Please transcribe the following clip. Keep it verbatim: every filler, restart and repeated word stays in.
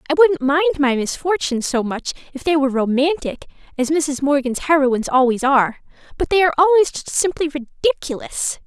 I wouldn't mind my misfortunes so much if they were romantic, as Missus Morgan's heroines always are, but they are always just simply ridiculous.